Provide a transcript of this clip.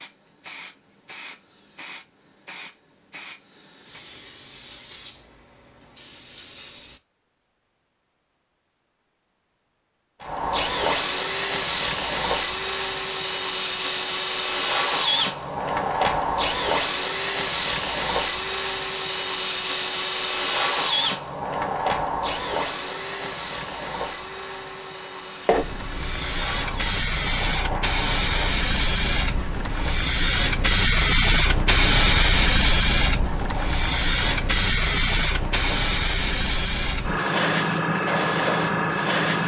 (no speech)